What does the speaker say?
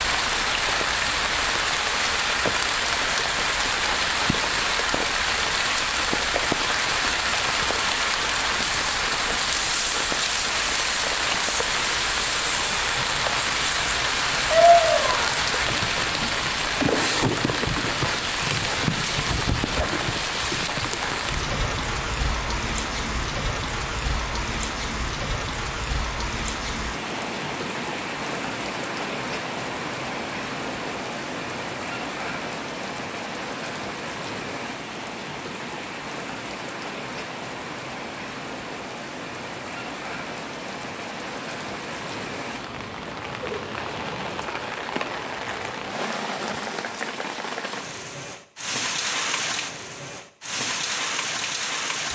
(no speech)